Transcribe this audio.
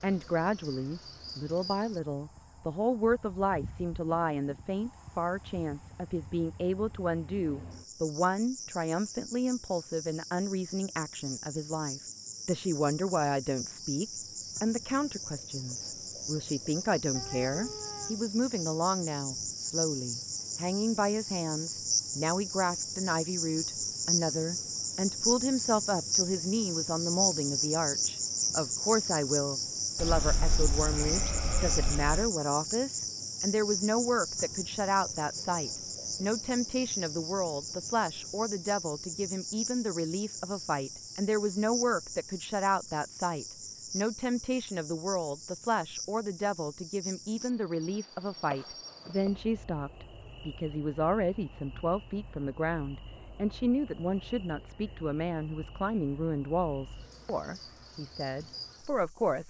And gradually, little by little, the whole worth of life seemed to lie in the faint, far chance of his being able to undo the one triumphantly impulsive and unreasoning action of his life. Does she wonder why I don't speak? And the counter-questions. Will she think I don't care? He was moving along now, slowly, hanging by his hands. Now he grasped an ivy root, another, and pulled himself up till his knee was on the molding of the arch. Of course I will, the lover echoed warmly. Does it matter what office? And there was no work that could shut out that sight, no temptation of the world, the flesh, or the devil to give him even the relief of a fight. And there was no work that could shut out that sight, no temptation of the world, the flesh, or the devil to give him even the relief of a fight. Then she stopped, because he was already some 12 feet from the ground, and she knew that one should not speak to a man who was climbing ruined walls. "For," he said, "for of course